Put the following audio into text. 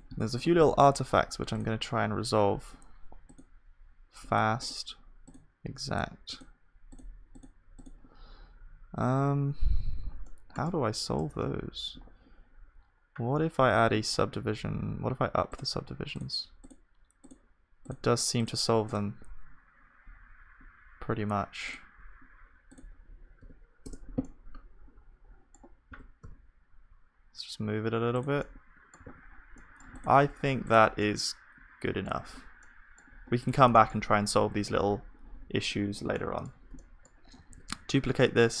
There's a few little artifacts which I'm going to try and resolve. Fast. Exact. How do I solve those? What if I add a subdivision? What if I up the subdivisions? That does seem to solve them pretty much. Let's just move it a little bit. I think that is good enough. We can come back and try and solve these little issues later on. Duplicate this.